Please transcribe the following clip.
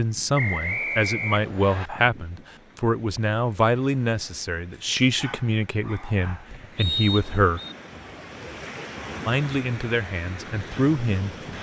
in some way, as it might well have happened, for it was now vitally necessary that she should communicate with him and he with her, blindly into their hands, and through him